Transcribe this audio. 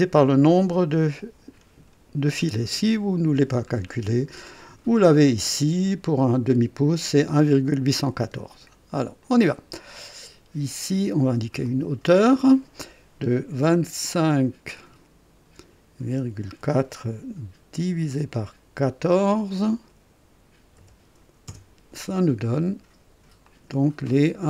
par le nombre de filets. Si vous ne voulez pas calculer, vous l'avez ici, pour un demi-pouce, c'est 1,814. Alors, on y va. Ici, on va indiquer une hauteur de 25,4 divisé par 14. Ça nous donne donc les